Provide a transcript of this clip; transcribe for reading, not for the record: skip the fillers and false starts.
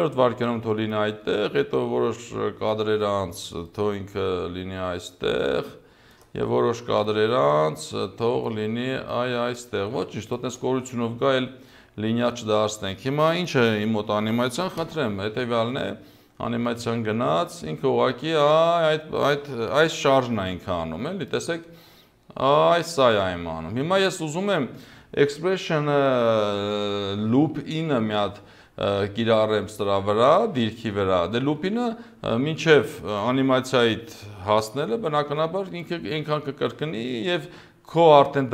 Վարքյանում թող լինի այդտեղ, հետո որոշ կադրեր անց թող ինքը լինի այստեղ եւ որոշ կադրեր անց թող լինի այստեղ։ Ոչինչ, թող տես կորությունով գա էլ լինիա չդարձնենք։ Հիմա ինչ է իմ մոտ անիմացիան, խնդրեմ, հետեւյալն է, անիմացիան գնաց, ինքը ուղղակի այս շարժն է ինքը անում, էլի, տեսեք, սա է այն անում։ Հիմա ես ուզում եմ expression-ը loop in-ը մի հատ կիրառեմ սրա վրա, դիրքի վրա, դե loop-ինը մինչև անիմացիայիդ հասնելը բնականաբար ինքը այնքան կկրկնի եւ քո արդեն